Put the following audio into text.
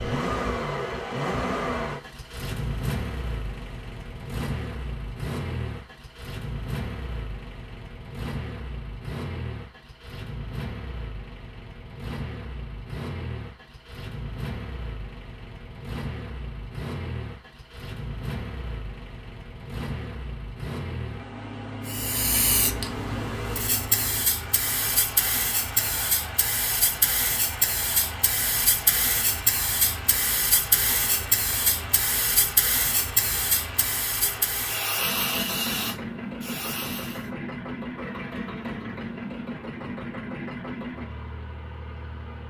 (no speech)